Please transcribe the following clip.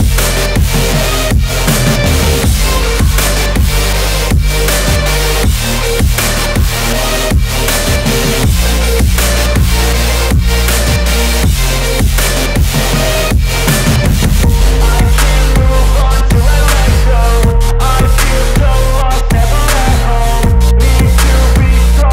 (no speech)